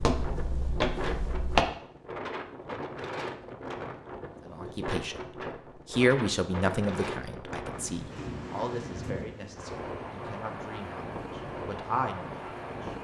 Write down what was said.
Occupation. Here we shall be nothing of the kind, I can see. All this is very necessary. You cannot dream how much. What I know.